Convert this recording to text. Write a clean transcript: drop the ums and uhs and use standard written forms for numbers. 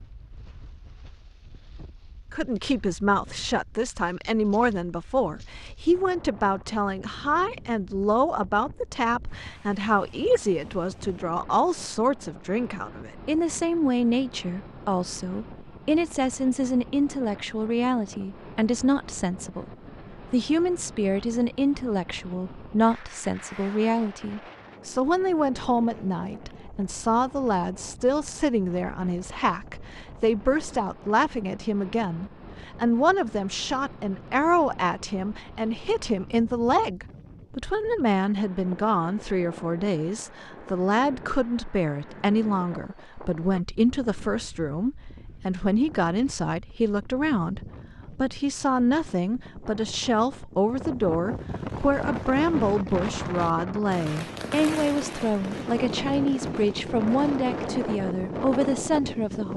Couldn't keep his mouth shut this time any more than before. He went about telling high and low about the tap and how easy it was to draw all sorts of drink out of it. In the same way, nature, also, in its essence is an intellectual reality and is not sensible. The human spirit is an intellectual, not sensible reality. So when they went home at night and saw the lad still sitting there on his hack, they burst out laughing at him again, and one of them shot an arrow at him and hit him in the leg. But when the man had been gone 3 or 4 days, the lad couldn't bear it any longer, but went into the first room, and when he got inside he looked around. But he saw nothing but a shelf over the door where a bramble bush rod lay. Ang Wei was thrown like a Chinese bridge from one deck to the other over the center of the hall.